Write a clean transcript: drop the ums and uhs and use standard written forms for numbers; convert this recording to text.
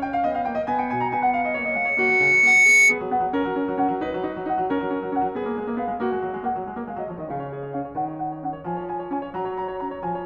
(no speech)